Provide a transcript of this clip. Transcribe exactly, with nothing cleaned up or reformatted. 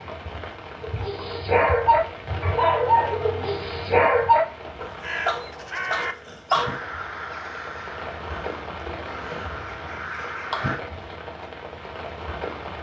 (no speech)